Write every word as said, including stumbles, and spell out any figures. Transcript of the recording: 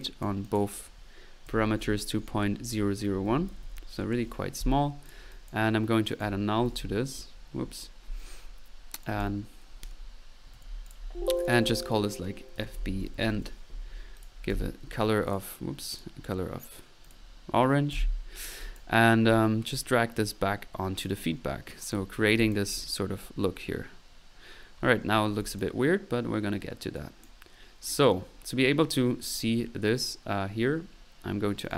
on both parameters two point zero zero one, so really quite small. And I'm going to add a null to this, whoops, and and just call this like F B end, give a color of whoops a color of orange, and um, just drag this back onto the feedback, so creating this sort of look here. All right, now it looks a bit weird, but we're gonna get to that. So to be able to see this uh, here, I'm going to